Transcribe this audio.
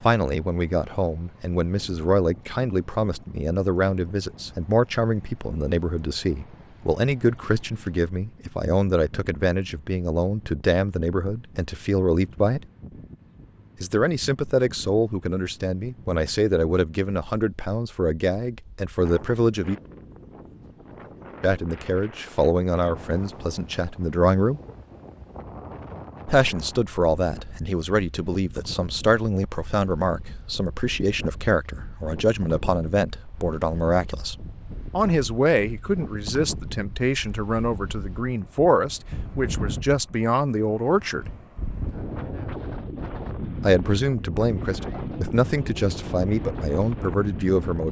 Finally, when we got home, and when Mrs. Roylake kindly promised me another round of visits, and more charming people in the neighborhood to see, will any good Christian forgive me, if I own that I took advantage of being alone to damn the neighborhood, and to feel relieved by it? Is there any sympathetic soul who can understand me, when I say that I would have given £100 for a gag, and for the privilege of chat in the carriage, following on our friend's pleasant chat in the drawing-room? Passion stood for all that, and he was ready to believe that some startlingly profound remark, some appreciation of character, or a judgment upon an event, bordered on the miraculous. On his way, he couldn't resist the temptation to run over to the Green Forest, which was just beyond the old orchard. I had presumed to blame Christie, with nothing to justify me but my own perverted view of her motives.